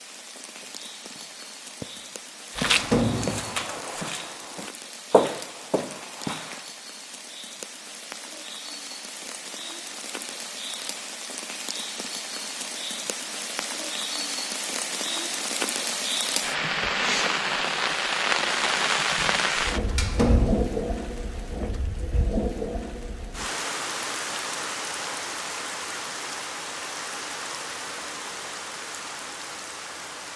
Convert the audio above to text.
(no speech)